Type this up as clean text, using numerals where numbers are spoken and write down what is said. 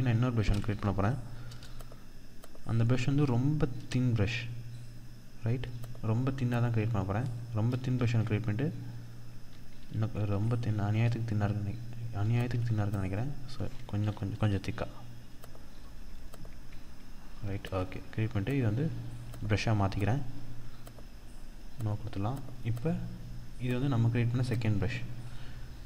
நான் இன்னொரு ப்ரஷ் ஒன்று க்ரியேட் பண்ண போகிறேன். அந்த ப்ரஷ் வந்து ரொம்ப தின் ப்ரஷ், ரைட்? ரொம்ப தின்னாக தான் க்ரியேட் பண்ண போகிறேன். ரொம்ப தின் ப்ரஷ் ஒன்று க்ரியேட் பண்ணிட்டு, இன்னும் ரொம்ப அநியாயத்துக்கு தின்னாக இருக்குன்னு நினைக்கிறேன். ஸோ கொஞ்சம் திக்காக, ரைட்? ஓகே, க்ரியேட் பண்ணிட்டு இது வந்து ப்ரஷ்ஷாக மாற்றிக்கிறேன். நோ கொடுத்துடலாம். இப்போ இது வந்து நம்ம க்ரியேட் பண்ண செகண்ட் ப்ரஷ்.